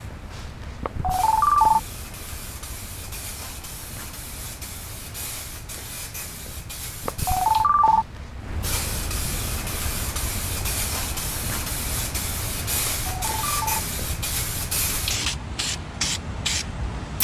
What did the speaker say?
(no speech)